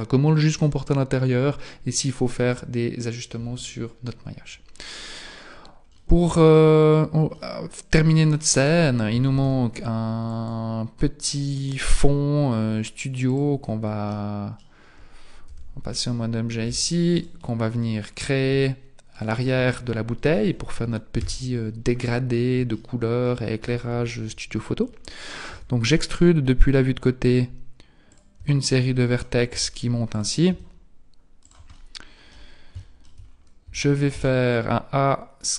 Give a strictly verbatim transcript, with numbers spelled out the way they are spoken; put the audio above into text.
comment le jus se comporte à l'intérieur et s'il faut faire des ajustements sur notre maillage. Pour euh, terminer notre scène, il nous manque un petit fond euh, studio qu'on va, on va passer au mode objet ici, qu'on va venir créer à l'arrière de la bouteille pour faire notre petit euh, dégradé de couleurs et éclairage studio photo. Donc j'extrude depuis la vue de côté une série de vertex qui montent ainsi. Je vais faire un A